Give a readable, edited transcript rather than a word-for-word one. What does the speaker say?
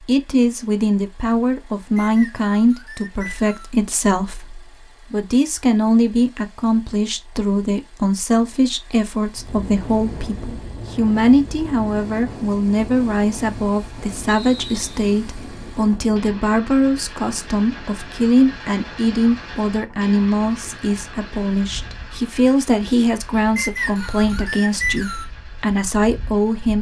It is within the power of mankind to perfect itself, but this can only be accomplished through the unselfish efforts of the whole people. Humanity, however, will never rise above the savage state until the barbarous custom of killing and eating other animals is abolished. He feels that he has grounds of complaint against you, and as I owe him